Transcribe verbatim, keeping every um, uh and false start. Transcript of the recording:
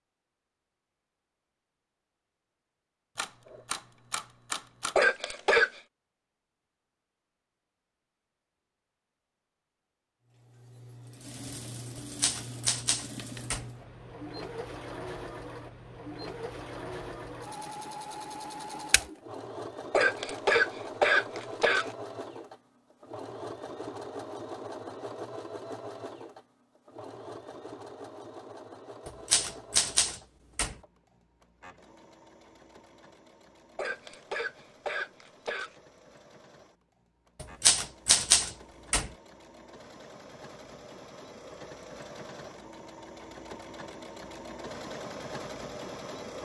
(no speech)